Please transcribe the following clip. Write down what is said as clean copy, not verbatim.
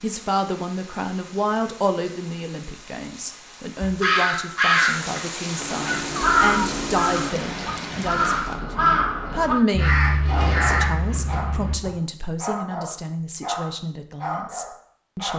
His father won the crown of Wild Olive in the Olympic Games and earned the right of fighting by the king's side, and died there, and I was proud of him. Pardon me, Sir Charles, promptly interposing and understanding the situation at a glance.